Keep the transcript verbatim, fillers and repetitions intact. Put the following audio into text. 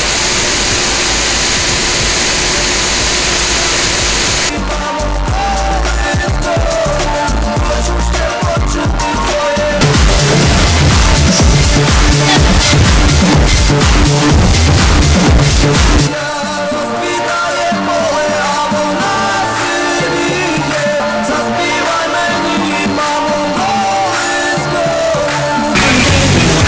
(no speech)